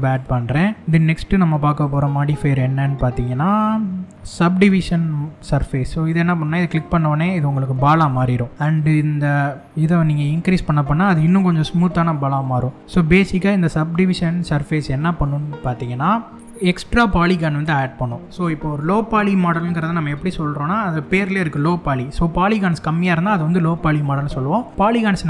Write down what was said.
Add பண்ணுறேன். Then next நம்ம பார்க்க போகிற மாடிஃபையர் என்னன்னு பார்த்தீங்கன்னா சப்டிவிஷன் சர்ஃபேஸ். ஸோ இது என்ன பண்ணால் இது கிளிக் பண்ணோடனே இது உங்களுக்கு பாலாக மாறிடும். அண்டு இந்த இதை நீங்கள் இன்க்ரீஸ் பண்ணால் அது இன்னும் கொஞ்சம் ஸ்மூத்தான பாலாக மாறும். ஸோ பேசிக்காக இந்த சப்டிவிஷன் சர்ஃபேஸ் என்ன பண்ணணும்னு பார்த்தீங்கன்னா எக்ஸ்ட்ரா பாலிகான் வந்து ஆட் பண்ணும். ஸோ இப்போ ஒரு லோ பாலி மாடலுங்கிறத நம்ம எப்படி சொல்கிறோன்னா அது பேர்லேயே இருக்குது லோ பாலி. ஸோ பாலிகான்ஸ் கம்மியாக இருந்தால் அது வந்து லோ பாலி மாடல்னு சொல்லுவோம். பாலிகான்ஸ்